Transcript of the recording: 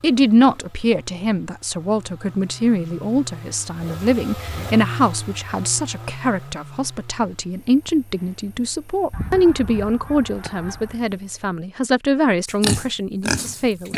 It did not appear to him that Sir Walter could materially alter his style of living in a house which had such a character of hospitality and ancient dignity to support. Learning to be on cordial terms with the head of his family has left a very strong impression in his favour.